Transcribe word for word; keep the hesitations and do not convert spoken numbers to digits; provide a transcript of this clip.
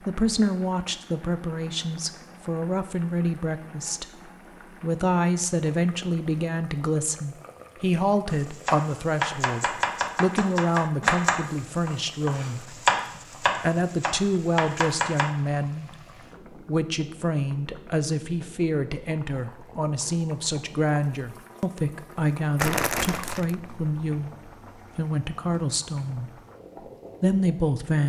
The prisoner watched the preparations for a rough and ready breakfast, with eyes that eventually began to glisten. He halted on the threshold, looking around the comfortably furnished room, and at the two well-dressed young men, which it framed as if he feared to enter on a scene of such grandeur. Ulfric, I gathered, took fright from you and went to Cardlestone. Then they both vanished.